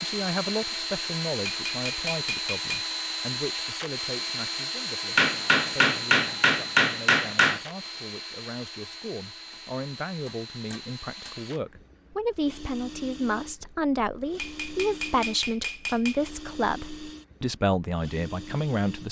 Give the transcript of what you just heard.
You see, I have a lot of special knowledge which I apply to the problem, and which facilitates matters wonderfully. Those rules of deduction laid down in that article which aroused your scorn are invaluable to me in practical work. One of these penalties must, undoubtedly, be his banishment from this club. Dispelled the idea by coming round to the